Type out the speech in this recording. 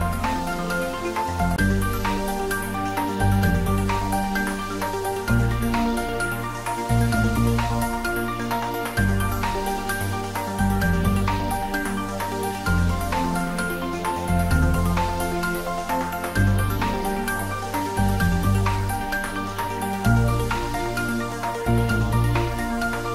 (no speech)